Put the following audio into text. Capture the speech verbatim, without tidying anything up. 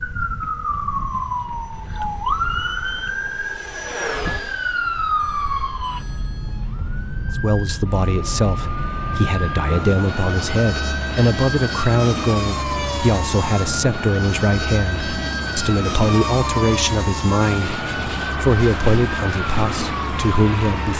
As well as the body itself, he had a diadem upon his head, and above it a crown of gold. He also had a scepter in his right hand, testament upon the alteration of his mind, for he appointed Antipas, to whom he had before